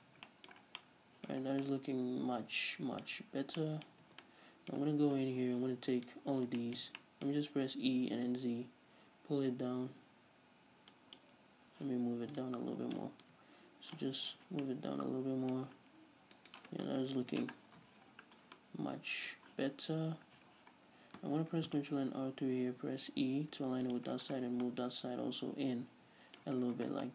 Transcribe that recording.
Alright, now it's looking much better. I'm gonna go in here, I'm gonna take all of these. Let me just press E and then Z, pull it down. Let me move it down a little bit more. So just move it down a little bit more. Yeah, that is looking much better. I'm going to press Ctrl and R2 here, press E to align it with that side and move that side also in a little bit like